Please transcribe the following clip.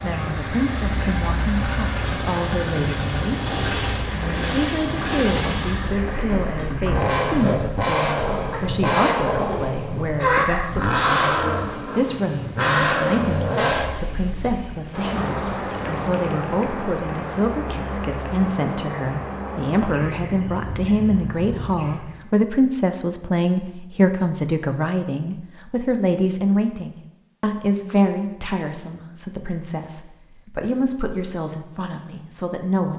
Now the princess came walking past all her lady maids, and when she heard the tune she stood still and faced 2 minutes later, for she also could play Where's the Best of Time. This rose and this nightingale the princess was to have, and so they were both put into silver caskets and sent to her. The emperor had them brought to him in the great hall, where the princess was playing Here Comes a Duke a-Riding with her ladies in waiting. "That is very tiresome," said the princess, "but you must put yourselves in front of me, so that no one